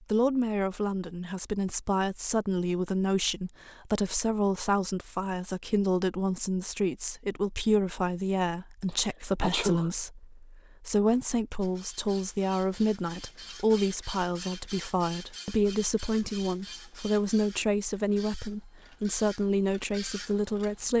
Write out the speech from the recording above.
The Lord Mayor of London has been inspired suddenly with the notion that if several thousand fires are kindled at once in the streets it will purify the air and check the pestilence. So when St. Paul's tolls the hour of midnight, all these piles are to be fired. It will be a disappointing one, for there was no trace of any weapon, and certainly no trace of the little red slip.